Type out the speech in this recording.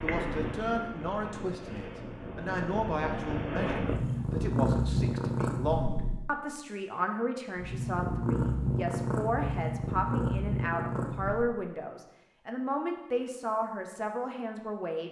There was a turn nor a twist in it, and I know by actual measurement that it wasn't 60 feet long. Up the street, on her return, she saw 4 heads popping in and out of the parlor windows, and the moment they saw her, several hands were waved.